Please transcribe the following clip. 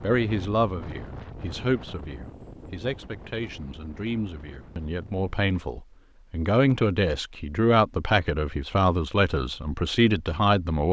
Bury his love of you, his hopes of you, his expectations and dreams of you, and yet more painful. And going to a desk, he drew out the packet of his father's letters and proceeded to hide them away.